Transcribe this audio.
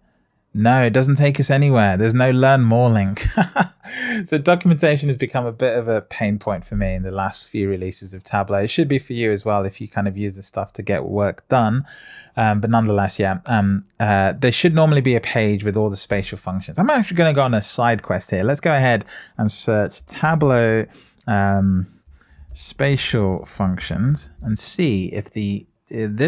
No, it doesn't take us anywhere. There's no learn more link. So documentation has become a bit of a pain point for me in the last few releases of Tableau. It should be for you as well if you kind of use the stuff to get work done. But nonetheless, yeah, there should normally be a page with all the spatial functions. I'm actually going to go on a side quest here. Let's go ahead and search Tableau spatial functions and see if this